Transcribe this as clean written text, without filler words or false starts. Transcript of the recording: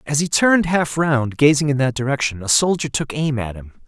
As he turned half round, gazing in that direction, a soldier took aim at him.